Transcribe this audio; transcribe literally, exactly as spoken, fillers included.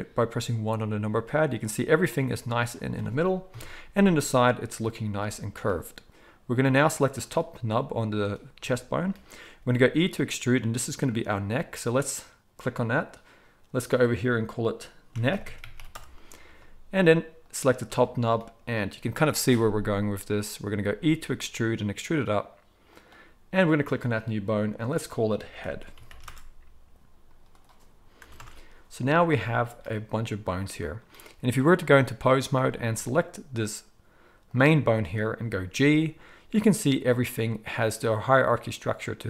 By pressing one on the number pad, you can see everything is nice and in the middle, and in the side it's looking nice and curved. We're going to now select this top nub on the chest bone. We're going to go E to extrude, and this is going to be our neck. So let's click on that. Let's go over here and call it neck. And then select the top nub, and you can kind of see where we're going with this. We're going to go E to extrude and extrude it up. And we're going to click on that new bone, and let's call it head. So now we have a bunch of bones here. And if you were to go into pose mode and select this main bone here and go G, you can see everything has the hierarchy structure to